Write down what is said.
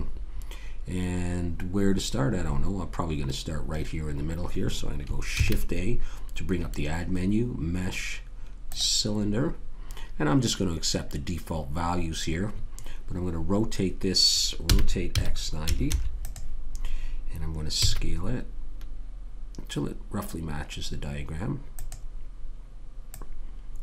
And where to start, I don't know. I'm probably going to start right here in the middle here. So I'm going to go Shift A to bring up the Add menu, Mesh Cylinder. And I'm just going to accept the default values here. But I'm going to rotate this, rotate X 90. And I'm going to scale it until it roughly matches the diagram.